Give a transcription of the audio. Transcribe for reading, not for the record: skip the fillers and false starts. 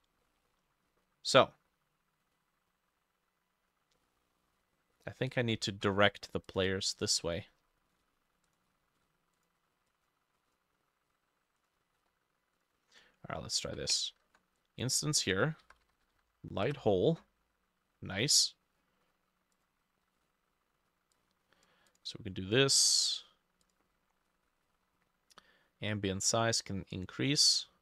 So, I think I need to direct the players this way. Alright, let's try this. Instance here. Light hole. Nice. So we can do this. Ambient size can increase.